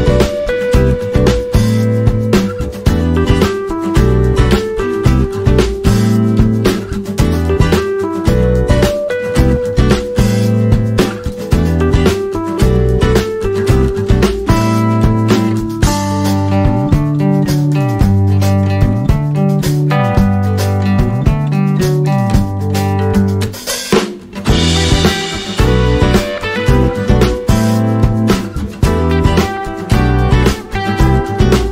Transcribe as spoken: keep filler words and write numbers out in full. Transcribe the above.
(no speech)